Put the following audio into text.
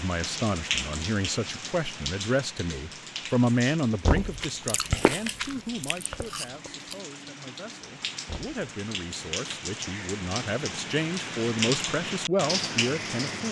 my astonishment on hearing such a question addressed to me from a man on the brink of destruction, and to whom I should have supposed that my vessel would have been a resource which he would not have exchanged for the most precious wealth here at Kennet Pool.